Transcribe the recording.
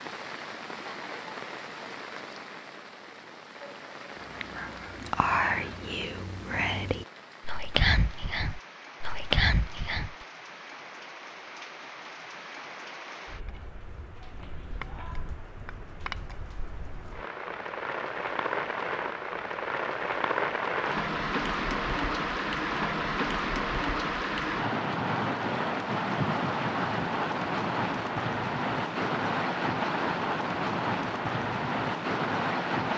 Are you ready?